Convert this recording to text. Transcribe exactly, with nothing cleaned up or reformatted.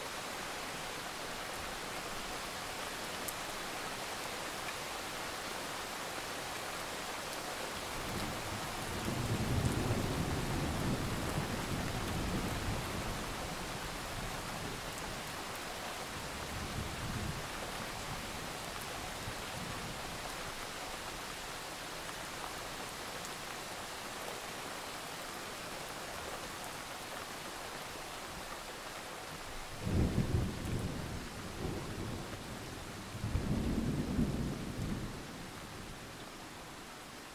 (no speech)